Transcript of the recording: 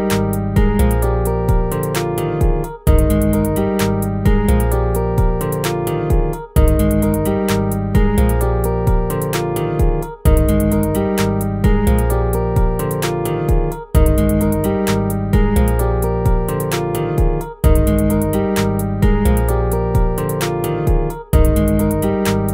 (no speech)